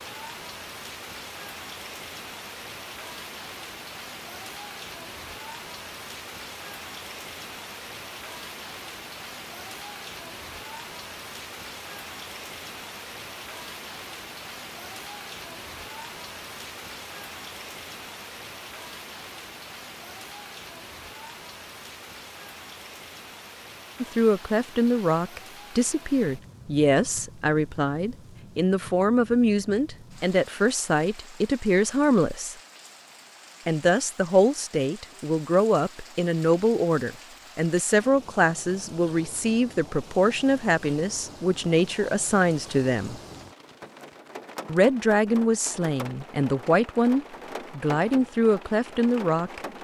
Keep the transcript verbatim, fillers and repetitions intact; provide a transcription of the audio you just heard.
Through a cleft in the rock, disappeared. "Yes," I replied, "in the form of amusement, and at first sight it appears harmless. And thus the whole state will grow up in a noble order, and the several classes will receive the proportion of happiness which nature assigns to them." Red Dragon was slain, and the White One, gliding through a cleft in the rock,